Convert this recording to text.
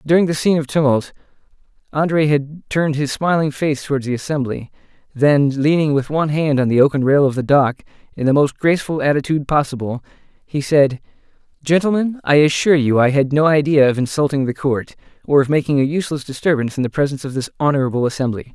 During the scene of tumult, Andre had turned his smiling face towards the assembly. Then, leaning with one hand on the oaken rail of the dock, in the most graceful attitude possible, he said, "Gentlemen, I assure you I had no idea of insulting the court, or of making a useless disturbance in the presence of this honorable assembly.